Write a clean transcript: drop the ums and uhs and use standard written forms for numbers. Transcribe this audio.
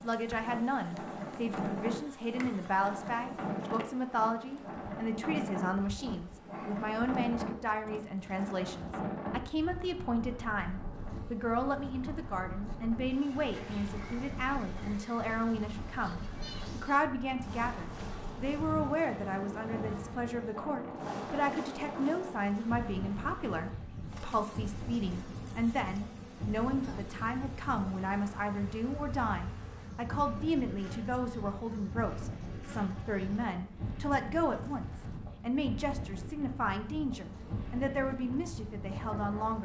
Luggage I had none, save the provisions hidden in the ballast bag, books of mythology, and the treatises on the machines, with my own manuscript diaries and translations. I came at the appointed time. The girl let me into the garden and bade me wait in a secluded alley until Arowena should come. The crowd began to gather. They were aware that I was under the displeasure of the court, but I could detect no signs of my being unpopular. The pulse ceased beating, and then, knowing that the time had come when I must either do or die, I called vehemently to those who were holding the ropes, some 30 men, to let go at once, and made gestures signifying danger, and that there would be mischief if they held on longer.